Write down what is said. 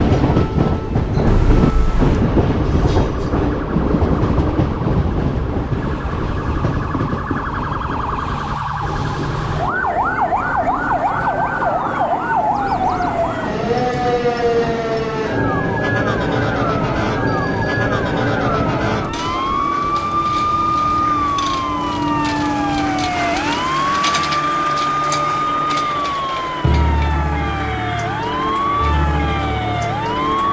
(no speech)